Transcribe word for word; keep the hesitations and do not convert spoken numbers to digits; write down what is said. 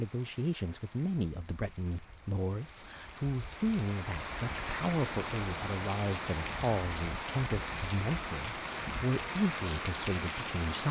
negotiations with many of the Breton lords, who, seeing that such powerful aid had arrived for the cause of the Countess of Montfort, were easily persuaded to change sides.